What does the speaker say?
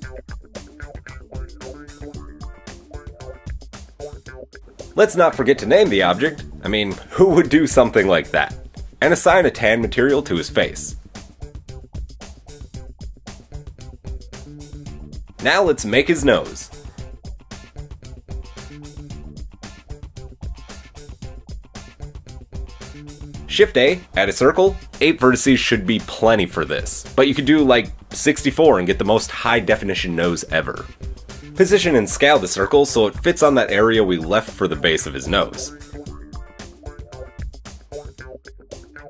Let's not forget to name the object. I mean, who would do something like that? And assign a tan material to his face. Now let's make his nose. Shift A, add a circle. 8 vertices should be plenty for this, but you could do like 64 and get the most high definition nose ever. Position and scale the circle so it fits on that area we left for the base of his nose.